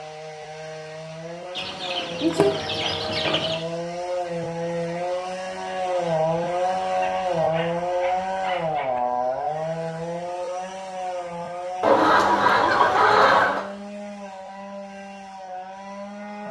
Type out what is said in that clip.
(no speech)